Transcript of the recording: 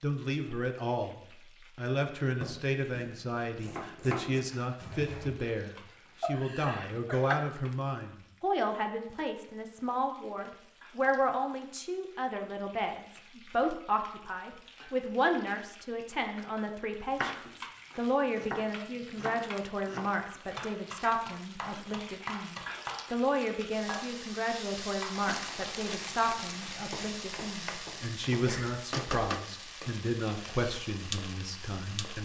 Don't leave her at all. I left her in a state of anxiety that she is not fit to bear. She will die or go out of her mind." Hoyle had been placed in a small ward where were only 2 other little beds, both occupied, with 1 nurse to attend on the 3 patients. The lawyer began a few congratulatory remarks, but David stopped him with uplifted hand. And she was not surprised, and did not question him this time.